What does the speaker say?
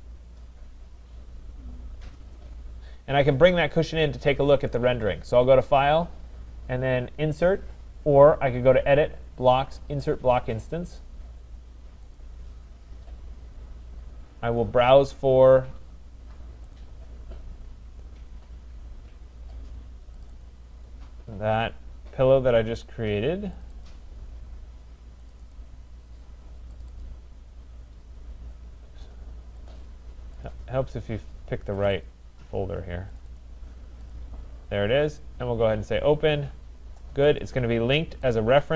And I can bring that cushion in to take a look at the rendering. So I'll go to File, and then Insert, or I could go to Edit, Blocks, Insert Block Instance. I will browse for that pillow that I just created. Helps if you pick the right folder here. There it is, and we'll go ahead and say Open. Good, it's going to be linked as a reference.